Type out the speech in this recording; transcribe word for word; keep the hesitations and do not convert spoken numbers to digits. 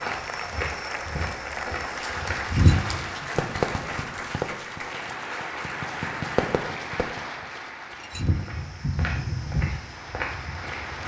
(no speech)